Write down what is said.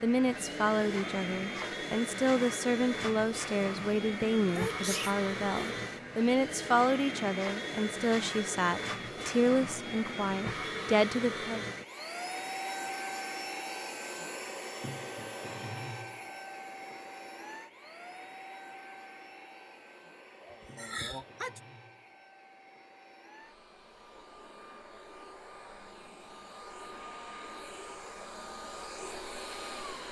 The minutes followed each other, and still the servant below stairs waited vainly for the parlor bell. The minutes followed each other, and still she sat, tearless and quiet, dead to the present.